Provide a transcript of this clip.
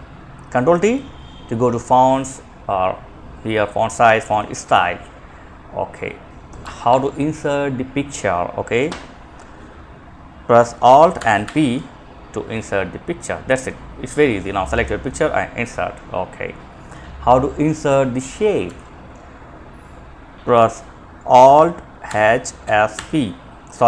Control T to go to fonts, or here font size, font style. Okay, how to insert the picture? Okay, press Alt and P to insert the picture. That's it. It's very easy. Now select your picture and insert. Okay, how to insert the shape? Press Alt H S P.